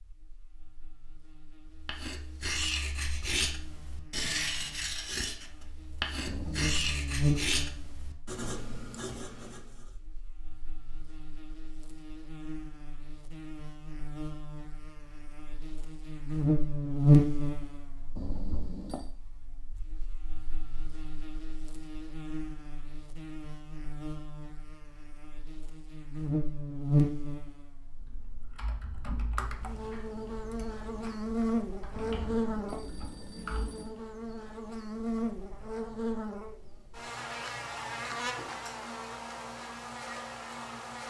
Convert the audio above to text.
(no speech)